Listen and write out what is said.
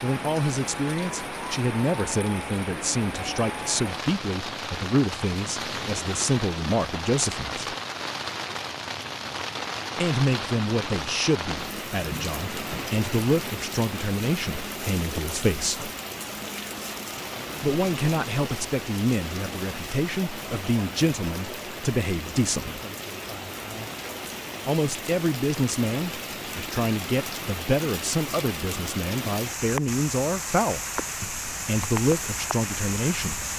During all his experience, she had never said anything that seemed to strike so deeply at the root of things as this simple remark of Josephine's. "And make them what they should be," added John, and the look of strong determination came into his face. "But one cannot help expecting men who have the reputation of being gentlemen to behave decently. Almost every businessman is trying to get the better of some other businessman by fair means or foul." And the look of strong determination